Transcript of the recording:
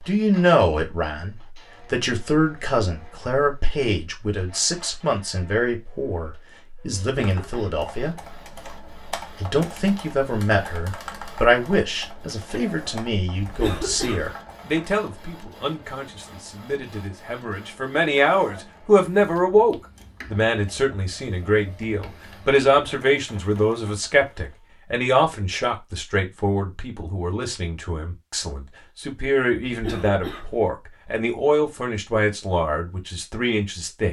Do you know, it ran, that your third cousin, Clara Page, widowed 6 months and very poor, is living in Philadelphia? I don't think you've ever met her, but I wish, as a favor to me, you'd go to see her. They tell of people unconsciously submitted to this hemorrhage for many hours, who have never awoke. The man had certainly seen a great deal, but his observations were those of a skeptic, and he often shocked the straightforward people who were listening to him. Excellent, superior even to that of pork, and the oil furnished by its lard, which is 3 inches thick,